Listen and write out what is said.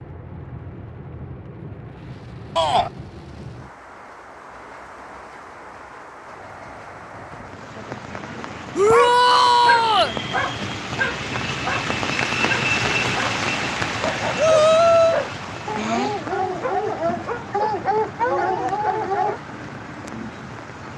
Oh!